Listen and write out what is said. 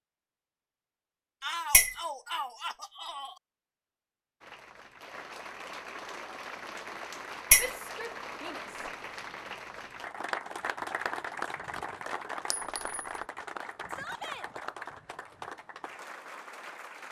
Ow! Ow! Ow! Ow! Ow! Mr. Penis. Stop it!